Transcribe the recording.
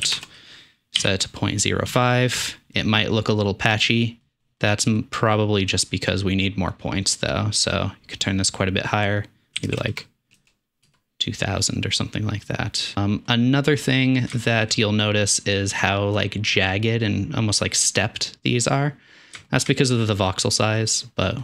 set it to 0.05. It might look a little patchy. That's probably just because we need more points though. So you could turn this quite a bit higher, maybe like 2000 or something like that. Another thing that you'll notice is how like jagged and almost like stepped these are. That's because of the voxel size, but